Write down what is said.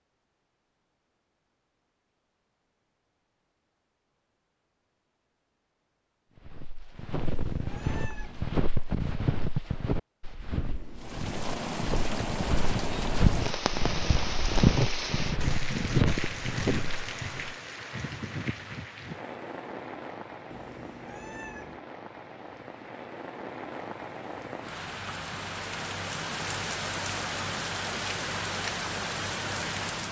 (no speech)